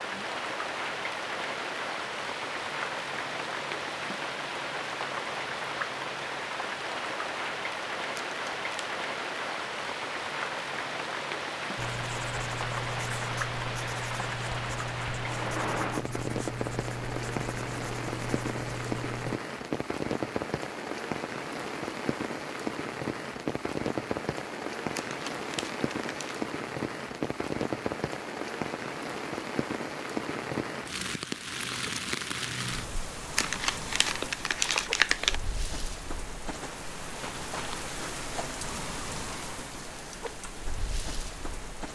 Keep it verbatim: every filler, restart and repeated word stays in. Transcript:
(no speech)